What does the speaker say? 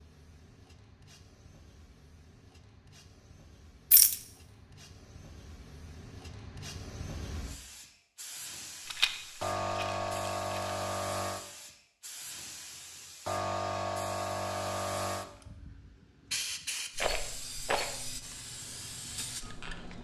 (no speech)